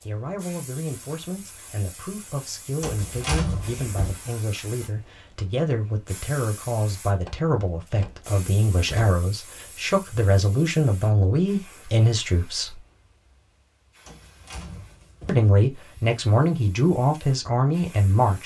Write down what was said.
The arrival of the reinforcements and the proof of skill and vigor given by the English leader, together with the terror caused by the terrible effect of the English arrows, shook the resolution of Don Louis and his troops. Accordingly, next morning he drew off his army and marched